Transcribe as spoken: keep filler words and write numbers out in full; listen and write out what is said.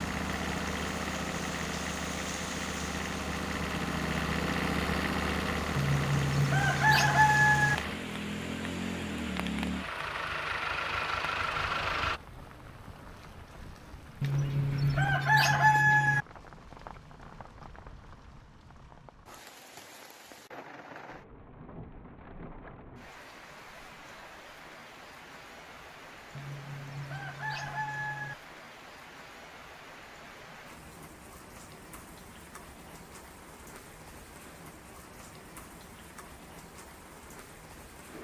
(no speech)